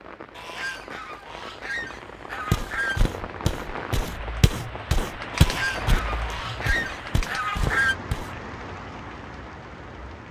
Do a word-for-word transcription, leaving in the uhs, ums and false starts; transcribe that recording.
(no speech)